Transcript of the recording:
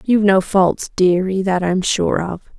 You've no faults, dearie, that I'm sure of.